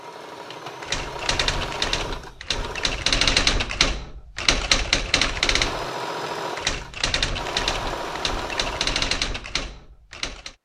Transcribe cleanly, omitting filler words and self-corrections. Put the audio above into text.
(no speech)